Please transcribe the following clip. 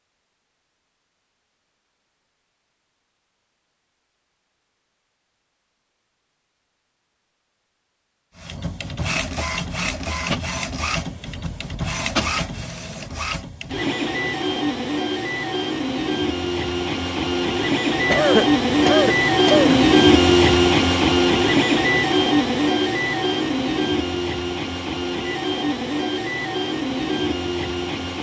(no speech)